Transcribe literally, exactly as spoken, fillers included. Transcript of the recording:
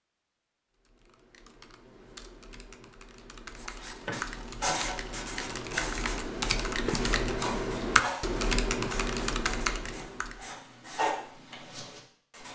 (no speech)